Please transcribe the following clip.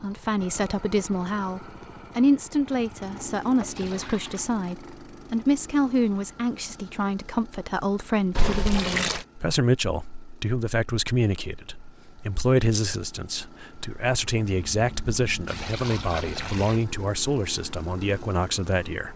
Aunt Fanny set up a dismal howl. An instant later Sir Honesty was pushed aside, and Miss Calhoun was anxiously trying to comfort her old friend through the window. Professor Mitchell, to whom the fact was communicated, employed his assistants to ascertain the exact position of the heavenly bodies belonging to our solar system on the equinox of that year.